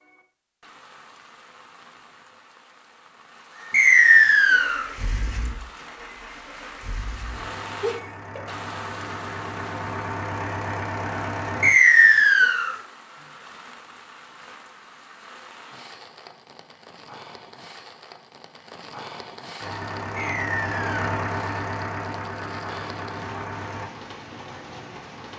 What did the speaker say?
(no speech)